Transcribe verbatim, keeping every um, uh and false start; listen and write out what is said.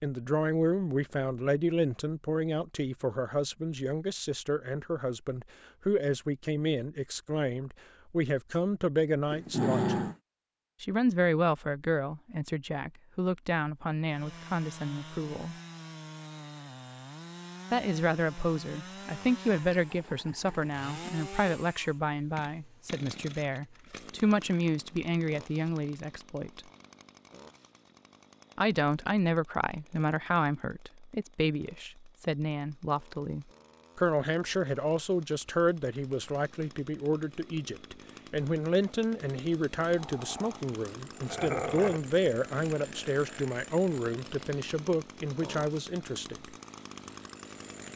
In the drawing room we found Lady Linton pouring out tea for her husband's youngest sister and her husband, who, as we came in, exclaimed, "We have come to beg a night's lodging." "She runs very well for a girl," answered Jack, who looked down upon Nan with condescending approval. "That is rather a poser. I think you had better give her some supper now, and a private lecture by and by," said Mister Bear, too much amused to be angry at the young lady's exploit. "I don't. I never cry, no matter how I'm hurt. It's babyish," said Nan, loftily. Colonel Hampshire had also just heard that he was likely to be ordered to Egypt, and when Linton and he retired to the smoking room, instead of going there, I went upstairs to my own room to finish a book in which I was interested.